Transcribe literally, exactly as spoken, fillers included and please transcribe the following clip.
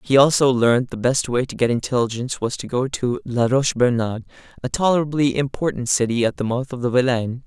He also learned the best way to get intelligence was to go to La Roche-Bernard, a tolerably important city at the mouth of the Vilaine,